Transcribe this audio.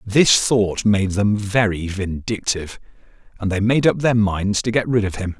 This thought made them very vindictive, and they made up their minds to get rid of him.